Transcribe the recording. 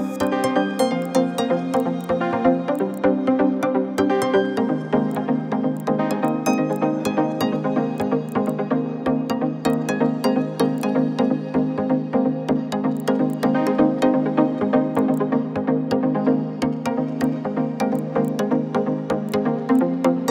(no speech)